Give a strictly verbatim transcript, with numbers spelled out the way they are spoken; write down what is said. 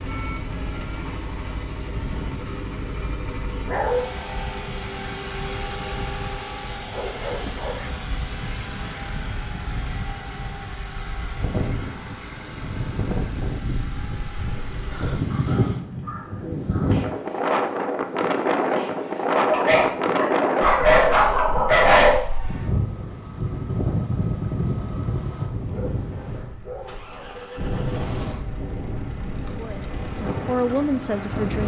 Or a woman says of her dreams